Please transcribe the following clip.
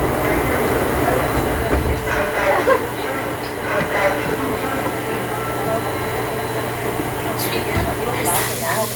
(no speech)